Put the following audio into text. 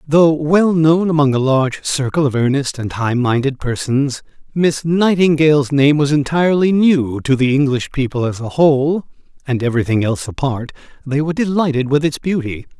Though well known among a large circle of earnest and high-minded persons, Miss Nightingale's name was entirely new to the English people as a whole, and everything else apart, they were delighted with its beauty,